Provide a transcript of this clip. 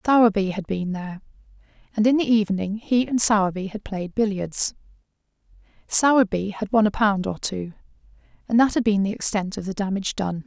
Sowerby had been there, and in the evening he and Sowerby had played billiards. Sowerby had won £1 or 2, and that had been the extent of the damage done.